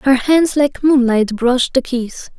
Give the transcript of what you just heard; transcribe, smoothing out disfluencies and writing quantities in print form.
Her hands like moonlight brushed the keys.